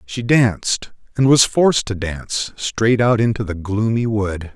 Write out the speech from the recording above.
She danced, and was forced to dance, straight out into the gloomy wood.